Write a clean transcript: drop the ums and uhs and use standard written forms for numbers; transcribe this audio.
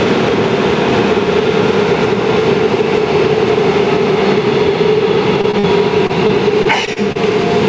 (no speech)